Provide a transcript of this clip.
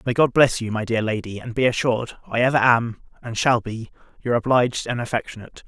May God bless you, my dear lady, and be assured I ever am, and shall be, your obliged and affectionate